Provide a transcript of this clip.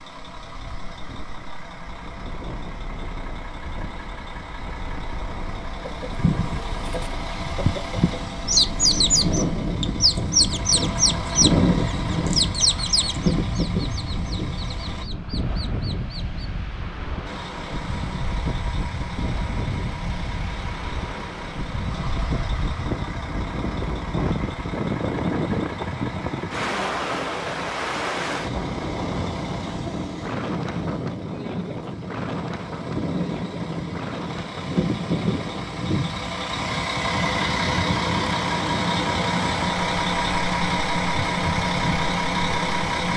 (no speech)